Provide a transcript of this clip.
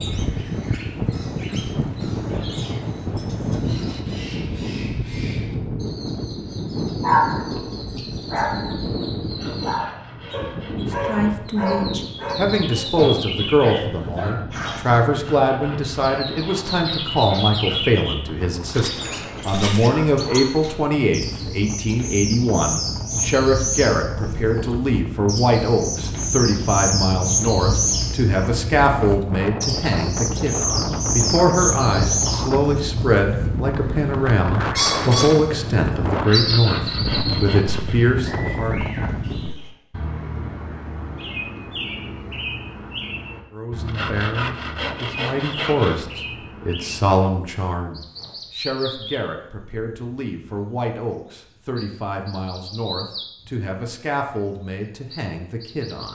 Strive to reach. Having disposed of the girl for the moment, Travers Gladwin decided it was time to call Michael Phelan to his assistance. On the morning of April 28, 1881, Sheriff Garrett prepared to leave for White Oaks, 35 miles north, to have a scaffold made to hang the kid on. Before her eyes slowly spread, like a panorama, the whole extent of the Great North, with its fierce, hard frozen barren, its mighty forests, its solemn charm. Sheriff Garrett prepared to leave for White Oaks, 35 miles north, to have a scaffold made to hang the kid on.